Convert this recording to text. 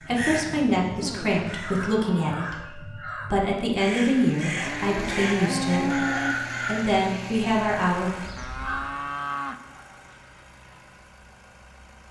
At first my neck was cramped with looking at it, but at the end of a year, I became used to it, and then we have our hour